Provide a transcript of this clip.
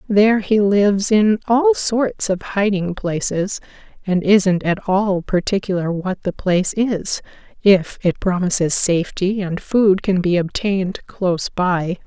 There he lives in all sorts of hiding places, and isn't at all particular what the place is, if it promises safety and food can be obtained close by.